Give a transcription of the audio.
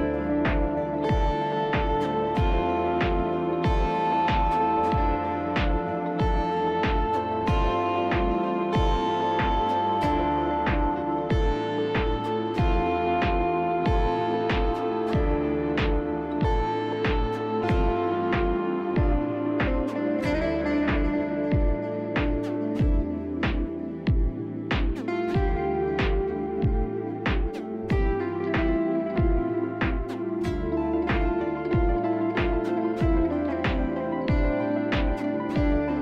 (no speech)